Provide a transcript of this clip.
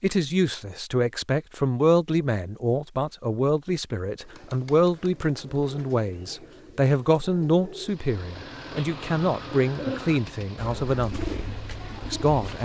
It is useless to expect from worldly men aught but a worldly spirit and worldly principles and ways. They have gotten naught superior, and you cannot bring a clean thing out of an unclean. As God